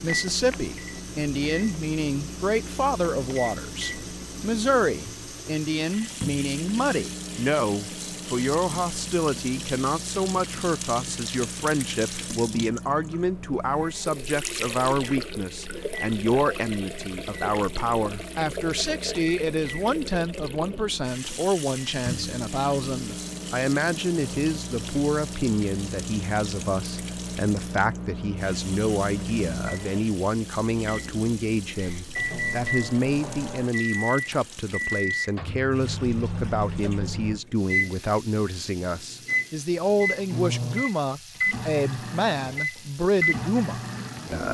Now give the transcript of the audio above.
Mississippi, Indian, meaning great father of waters. Missouri, Indian, meaning muddy. No, for your hostility cannot so much hurt us as your friendship will be an argument to our subjects of our weakness, and your enmity of our power. After 60, it is 1/10 of 1%, or 1 chance in 1,000. I imagine it is the poor opinion that he has of us, and the fact that he has no idea of any one coming out to engage him, that has made the enemy march up to the place and carelessly look about him as he is doing without noticing us. Is the Old English guma, a man, brid guma.